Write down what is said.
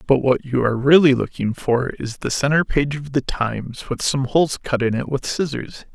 But what you are really looking for is the center page of the Times with some holes cut in it with scissors.